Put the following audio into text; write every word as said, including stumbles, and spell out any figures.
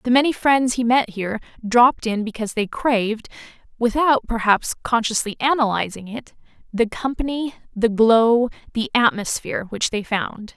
The many friends he met here dropped in because they craved, without perhaps consciously analyzing it, the company, the glow, the atmosphere which they found.